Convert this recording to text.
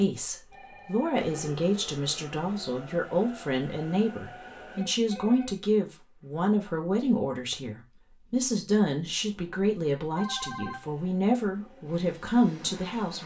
Niece, Laura is engaged to Mr. Dalzell, your old friend and neighbour, and she is going to give one of her wedding orders here. Mrs. Dunn should be greatly obliged to you, for we never would have come to the house